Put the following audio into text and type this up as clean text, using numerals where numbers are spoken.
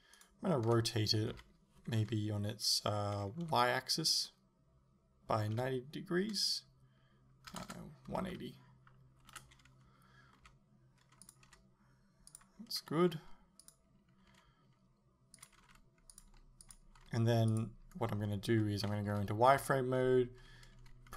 I'm going to rotate it maybe on its y-axis by 90 degrees. 180. That's good. And then what I'm going to do is I'm going to go into wireframe mode,